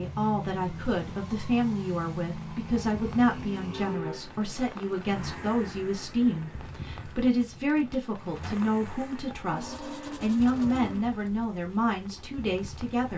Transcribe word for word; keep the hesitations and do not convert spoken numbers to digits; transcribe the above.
all that I could of the family you are with, because I would not be ungenerous or set you against those you esteem. But it is very difficult to know whom to trust, and young men never know their minds two days together.